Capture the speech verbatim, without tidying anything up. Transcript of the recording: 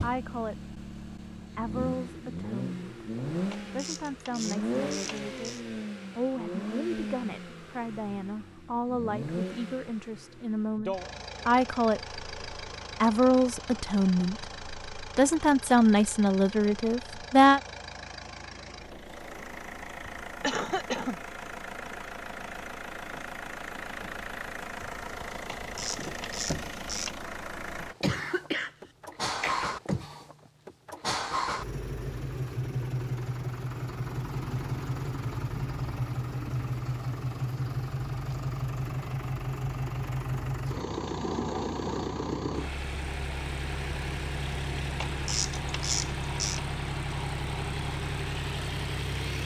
I call it Averil's Atonement. Doesn't that sound nice to me? Oh, have you really begun it? Cried Diana, all alight with eager interest in a moment. Don't. I call it Averil's Atonement. Doesn't that sound nice and alliterative? That...